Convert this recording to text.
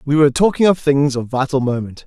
We were talking of things of vital moment.